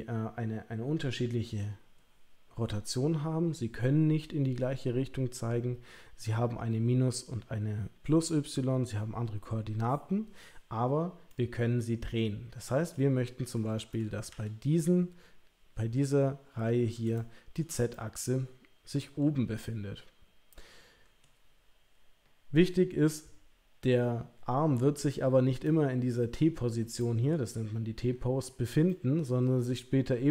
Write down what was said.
eine unterschiedliche Rotation haben. Sie können nicht in die gleiche Richtung zeigen. Sie haben eine Minus- und eine Plus-Y. Sie haben andere Koordinaten, aber wir können sie drehen. Das heißt, wir möchten zum Beispiel, dass bei dieser Reihe hier die Z-Achse sich oben befindet. Wichtig ist, der Arm wird sich aber nicht immer in dieser T-Position hier, das nennt man die T-Pose, befinden, sondern sich später